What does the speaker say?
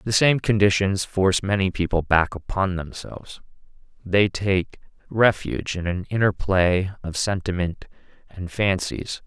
The same conditions force many people back upon themselves. They take refuge in an interplay of sentiment and fancies,